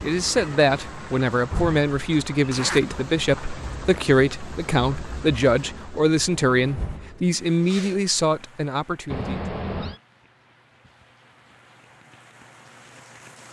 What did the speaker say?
It is said that, whenever a poor man refused to give his estate to the bishop, the curate, the count, the judge, or the centurion, these immediately sought an opportunity